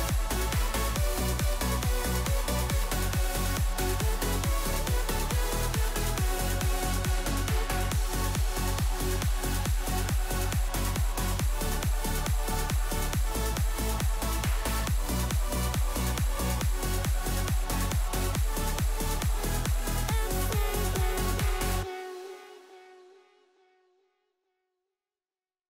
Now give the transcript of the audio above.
(no speech)